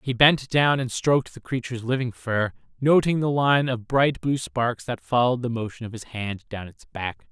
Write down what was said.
He bent down and stroked the creature's living fur, noting the line of bright blue sparks that followed the motion of his hand down its back.